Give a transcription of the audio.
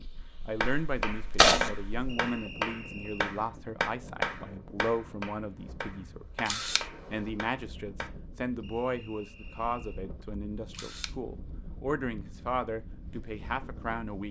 I learned by the newspaper that a young woman at Leeds nearly lost her eyesight by a blow from one of these piggies or cats, and the magistrates sent the boy who was the cause of it to an industrial school, ordering his father to pay half a crown a week for his board.